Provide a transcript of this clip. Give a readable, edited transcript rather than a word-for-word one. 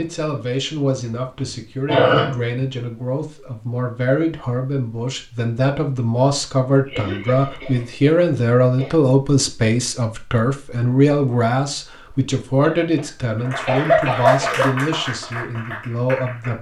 Its elevation was enough to secure a good drainage and a growth of more varied herb and bush than that of the moss-covered tundra, with here and there a little open space of turf and real grass, which afforded its tenants room to bask deliciously in the glow of the